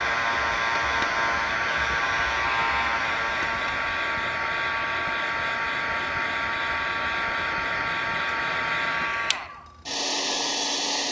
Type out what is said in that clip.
(no speech)